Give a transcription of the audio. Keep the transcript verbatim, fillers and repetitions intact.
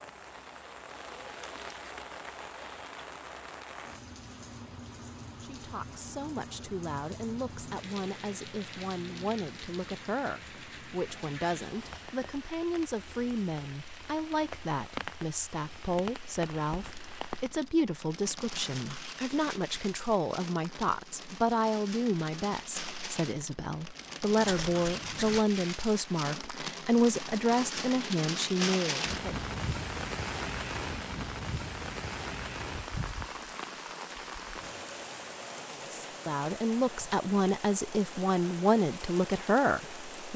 She talks so much too loud and looks at one as if one wanted to look at her, which one doesn't. The companions of free men. I like that, Miss Stackpole," said Ralph. "It's a beautiful description." "I've not much control of my thoughts, but I'll do my best," said Isabel. The letter bore the London postmark and was addressed in a hand she knew. Loud and looks at one as if one wanted to look at her.